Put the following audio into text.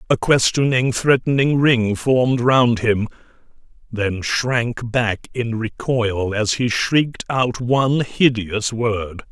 A questioning, threatening ring formed round him, then shrank back in recoil as he shrieked out one hideous word.